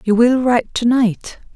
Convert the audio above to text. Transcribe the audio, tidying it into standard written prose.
You will write tonight?